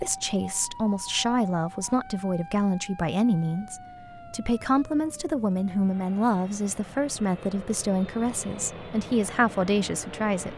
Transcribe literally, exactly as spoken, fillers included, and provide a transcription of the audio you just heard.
This chaste, almost shy love was not devoid of gallantry by any means. To pay compliments to the woman whom a man loves is the first method of bestowing caresses, and he is half audacious who tries it.